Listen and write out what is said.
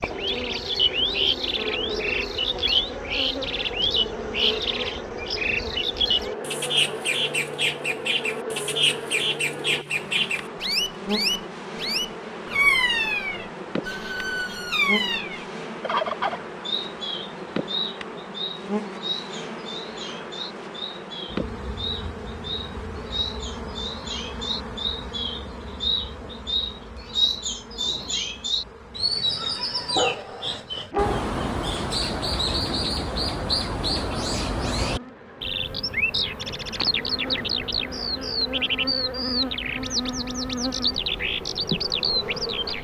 (no speech)